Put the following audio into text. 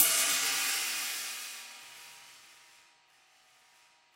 (no speech)